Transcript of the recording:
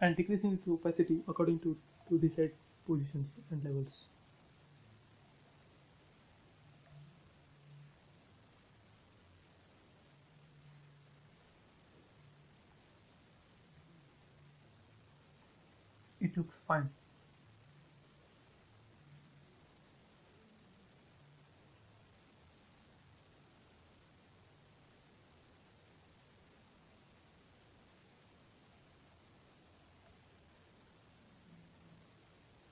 and decreasing its opacity according to decide positions and levels. It looks fine.